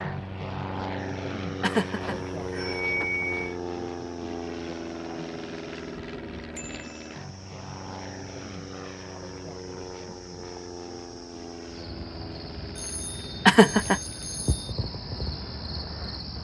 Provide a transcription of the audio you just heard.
(no speech)